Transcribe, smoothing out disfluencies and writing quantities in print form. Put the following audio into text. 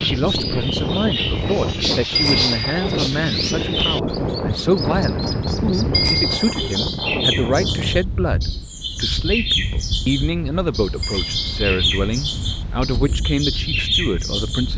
She lost presence of mind at the thought that she was in the hands of a man of such power and so violent, who, if it suited him, had the right to shed blood, to slay people. Evening another boat approached Sarah's dwelling, out of which came the chief steward of the princess.